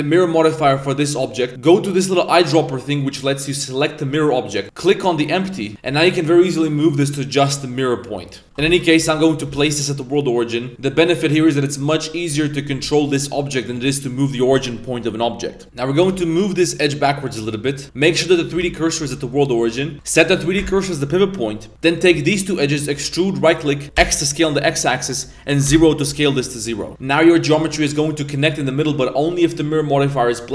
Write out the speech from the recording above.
mirror modifier for this object, go to this little eyedropper thing which lets you select the mirror object, click on the empty, and now you can very easily move this to just the mirror point. In any case, I'm going to place this at the world origin. The benefit here is that it's much easier to control this object than it is to move the origin point of an object. Now we're going to move this edge backwards a little bit. Make sure that the 3D cursor is at the world origin. Set the 3D cursor as the pivot point. Then take these two edges, extrude, right click, X to scale on the X axis, and 0 to scale this to 0. Now your geometry is going to connect in the middle, but only if the mirror modifier is placed